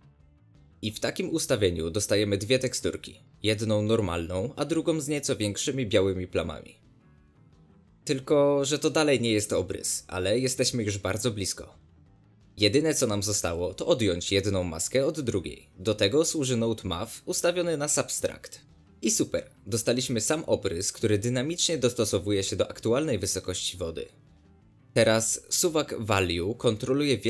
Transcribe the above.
I w takim ustawieniu dostajemy dwie teksturki, jedną normalną, a drugą z nieco większymi białymi plamami. Tylko, że to dalej nie jest obrys, ale jesteśmy już bardzo blisko. Jedyne co nam zostało to odjąć jedną maskę od drugiej, do tego służy Node Math ustawiony na Substract. I super, dostaliśmy sam obrys, który dynamicznie dostosowuje się do aktualnej wysokości wody. Teraz suwak Value kontroluje